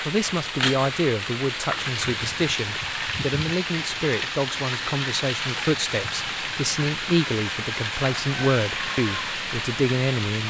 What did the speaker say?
Well, this must be the idea of the wood-touching superstition, that a malignant spirit dogs one's conversational footsteps, listening eagerly for the complacent word to or to dig an enemy in